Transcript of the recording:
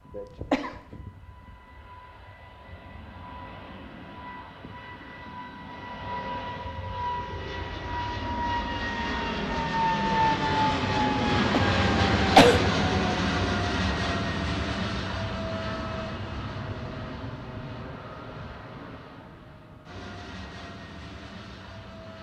bitch.